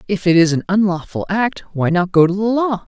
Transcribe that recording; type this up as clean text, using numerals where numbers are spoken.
If it is an unlawful act, why not go to the law?